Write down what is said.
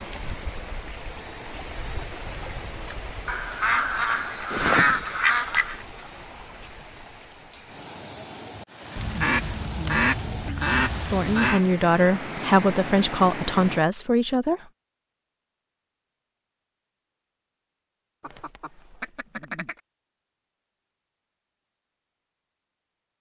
Thornton and your daughter have what the French call a tendresse for each other?